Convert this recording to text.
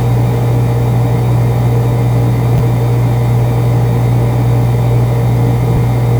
(no speech)